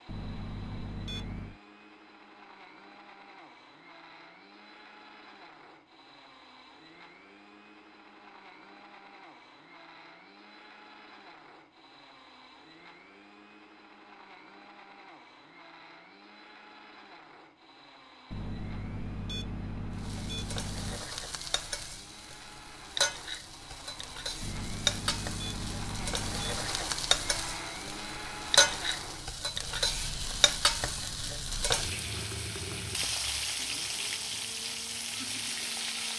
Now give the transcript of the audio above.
(no speech)